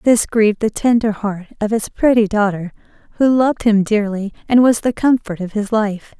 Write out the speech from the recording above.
This grieved the tender heart of his pretty daughter, who loved him dearly and was the comfort of his life.